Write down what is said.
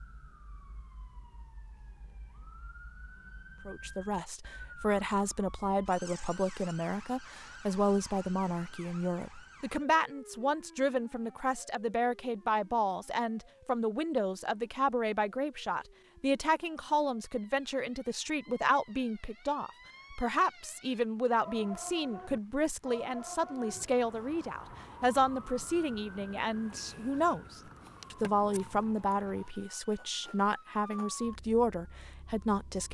Approach the rest, for it has been applied by the Republic in America, as well as by the monarchy in Europe. The combatants, once driven from the crest of the barricade by balls and from the windows of the cabaret by grapeshot, the attacking columns could venture into the street without being picked off. Perhaps, even without being seen, could briskly and suddenly scale the redoubt, as on the preceding evening, and who knows? The volley from the battery piece, which, not having received the order, had not discontinued.